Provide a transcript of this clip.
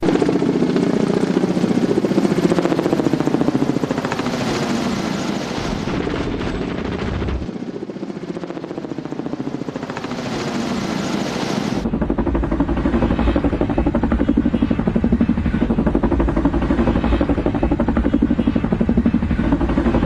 (no speech)